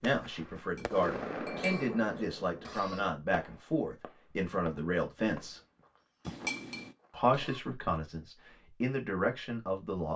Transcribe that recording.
Now she preferred the garden, and did not dislike to promenade back and forth in front of the railed fence. Cautious reconnaissance in the direction of the